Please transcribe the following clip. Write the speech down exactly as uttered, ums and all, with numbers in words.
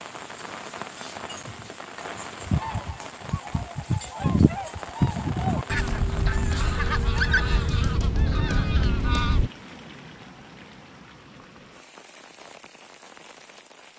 (no speech)